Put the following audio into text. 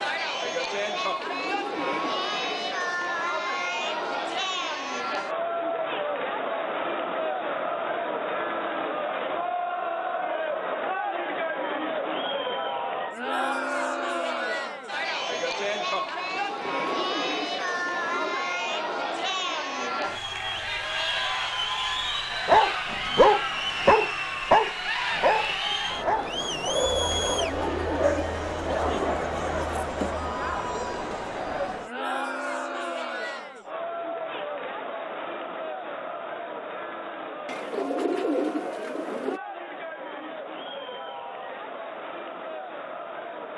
(no speech)